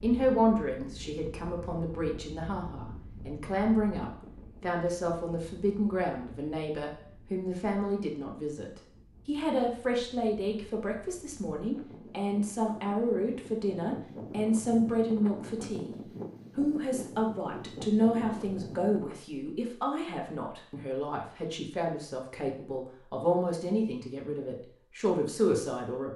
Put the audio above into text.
In her wanderings, she had come upon the breach in the ha-ha, and clambering up, found herself on the forbidden ground of a neighbour whom the family did not visit. He had a fresh-laid egg for breakfast this morning, and some arrowroot for dinner, and some bread and milk for tea. Who has a right to know how things go with you if I have not? In her life, had she found herself capable of almost anything to get rid of it, short of suicide or